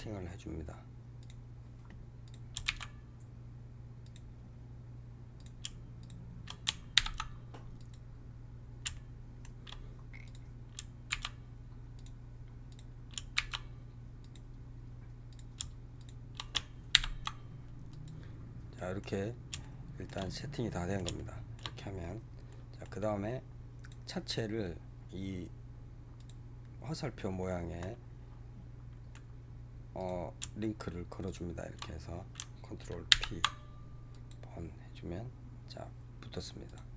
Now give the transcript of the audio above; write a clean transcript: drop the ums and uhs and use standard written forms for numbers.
세팅을 해줍니다. 자, 이렇게 일단 세팅이 다 된 겁니다. 이렇게 하면, 자, 그 다음에 차체를 이 화살표 모양의 링크를 걸어줍니다. 이렇게 해서 컨트롤 P 번 해주면 자, 붙었습니다.